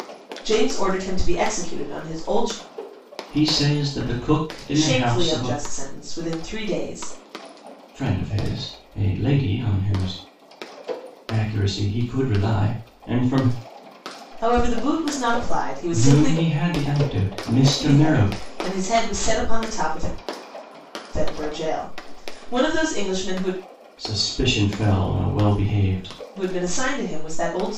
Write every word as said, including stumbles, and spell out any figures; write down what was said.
James ordered him to be executed on his old sh- He says that the cook in the house shamefully unjust sentence within three days. Friend of his, a lady on whose accuracy he could rely, and from... However, the boot was not applied. He was simply... He had the antidote, Mister Merrill. And his head was set upon the top of it. Edinburgh jail. One of those Englishmen who had... Suspicion fell on a well-behaved... who had been assigned to him was that old...